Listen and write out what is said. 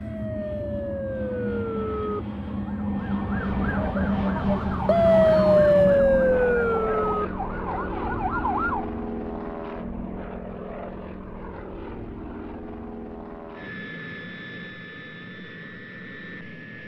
(no speech)